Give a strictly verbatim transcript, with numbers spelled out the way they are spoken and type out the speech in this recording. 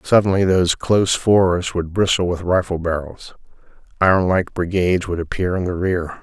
Suddenly those close forests would bristle with rifle barrels. Iron-like brigades would appear in the rear.